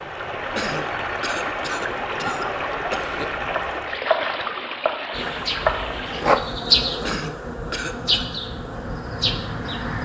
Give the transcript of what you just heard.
(no speech)